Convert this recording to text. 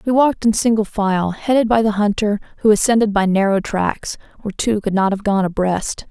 We walked in single file, headed by the hunter, who ascended by narrow tracks, where two could not have gone abreast.